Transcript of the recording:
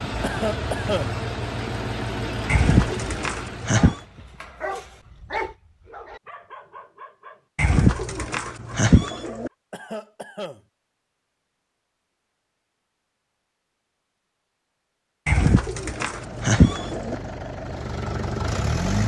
(no speech)